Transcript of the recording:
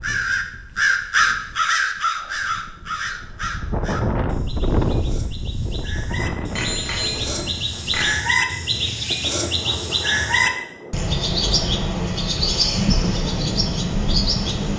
(no speech)